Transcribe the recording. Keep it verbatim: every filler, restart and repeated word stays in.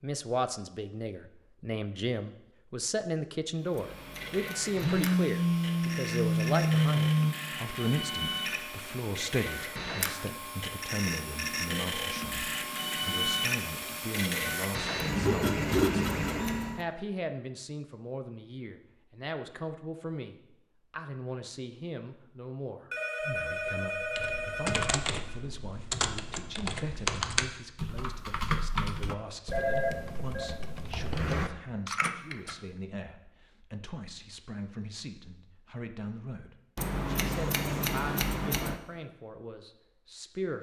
Miss Watson's big nigger, named Jim, was sitting in the kitchen door. We could see him pretty clear, because there was a light behind him. After an instant, the floor steadied, and I stepped into the terminal room in the master shop, under a skylight beaming at the last. Hap, he hadn't been seen for more than a year, and that was comfortable for me. I didn't want to see him no more. Now he come up. If I were people for this wife, I would teach him better than to give his clothes to the first neighbour who asks for them. Once he shook both hands furiously in the air, and twice he sprang from his seat and hurried down the road. She said the thing I was praying for it was spirit.